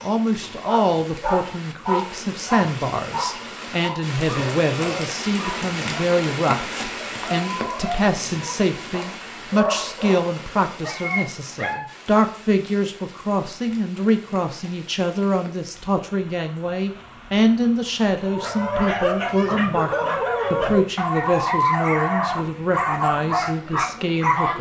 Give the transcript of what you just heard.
Almost all the Portland creeks have sandbars, and in heavy weather the sea becomes very rough, and to pass in safety much skill and practice are necessary. Dark figures were crossing and recrossing each other on this tottering gangway, and in the shadow some people were embarking. Approaching the vessel's moorings would have recognized the Biscayan hooker.